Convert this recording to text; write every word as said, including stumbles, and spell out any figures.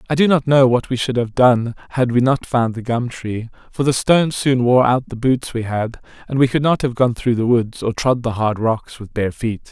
I do not know what we should have done had we not found the gum tree, for the stones soon wore out the boots we had, and we could not have gone through the woods or trod the hard rocks with bare feet.